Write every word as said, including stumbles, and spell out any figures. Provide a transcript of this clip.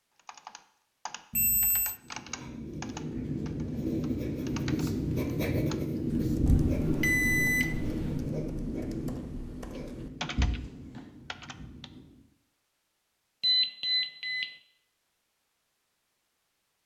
(no speech)